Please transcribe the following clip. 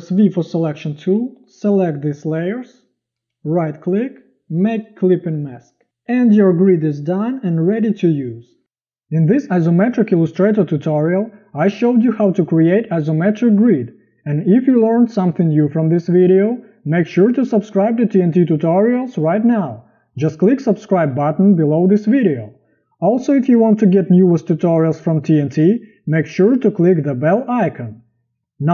V for selection tool, select these layers, right-click, make clipping mask. And your grid is done and ready to use. In this isometric Illustrator tutorial, I showed you how to create isometric grid. And if you learned something new from this video, make sure to subscribe to TNT Tutorials right now. Just click subscribe button below this video. Also, if you want to get newest tutorials from TNT, make sure to click the bell icon.